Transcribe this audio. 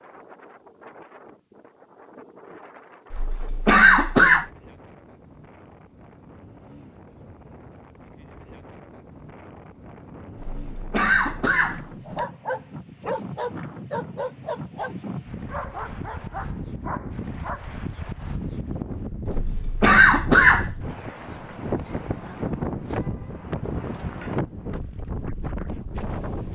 (no speech)